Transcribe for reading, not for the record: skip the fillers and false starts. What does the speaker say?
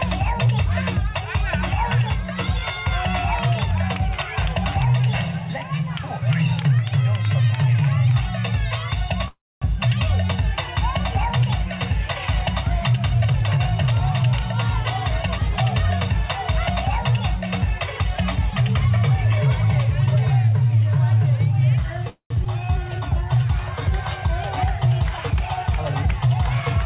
(no speech)